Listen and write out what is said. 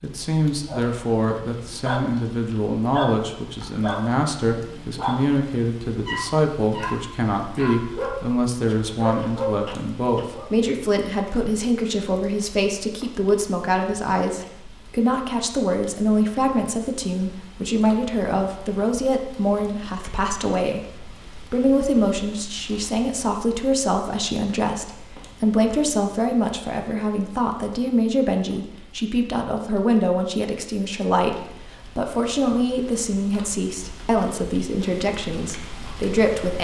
It seems, therefore, that the same individual knowledge which is in the master is communicated to the disciple, which cannot be, unless there is one intellect in both. Major Flint had put his handkerchief over his face to keep the wood smoke out of his eyes. Could not catch the words, and only fragments of the tune, which reminded her of "The roseate morn hath passed away." Brimming with emotion, she sang it softly to herself as she undressed, and blamed herself very much for ever having thought that dear Major Benjy. She peeped out of her window when she had extinguished her light, but fortunately the singing had ceased. Silence of these interjections, they dripped with